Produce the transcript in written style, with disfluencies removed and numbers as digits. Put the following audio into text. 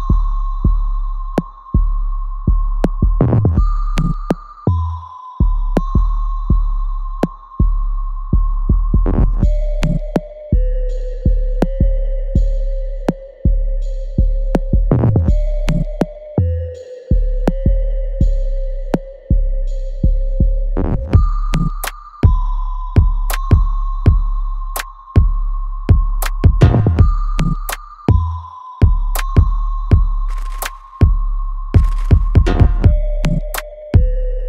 (no speech)